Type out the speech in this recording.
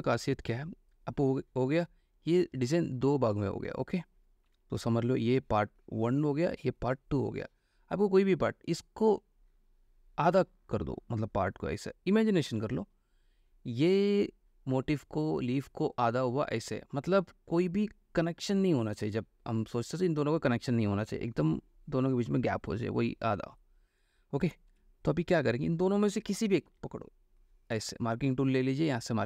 खासियत क्या है, अब हो गया ये डिज़ाइन 2 भाग में हो गया। ओके, तो समझ लो ये पार्ट 1 हो गया, ये पार्ट 2 हो गया। आपको कोई भी पार्ट इसको आधा कर दो, मतलब पार्ट को ऐसे इमेजिनेशन कर लो, ये मोटिव को लीफ को आधा हुआ ऐसे, मतलब कोई भी कनेक्शन नहीं होना चाहिए। जब हम सोचते थे इन दोनों का कनेक्शन नहीं होना चाहिए, एकदम दोनों के बीच में गैप हो जाए, वही आधा। ओके, तो अभी क्या करेंगे, इन दोनों में से किसी भी एक पकड़ो, ऐसे मार्किंग टूल ले लीजिए, यहाँ से